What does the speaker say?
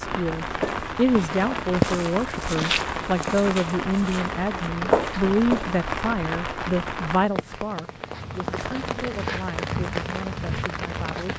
skill. It is doubtful if her worshippers, like those of the Indian Agni, believed that fire, the vital spark, was the principle of life which is manifested by bodily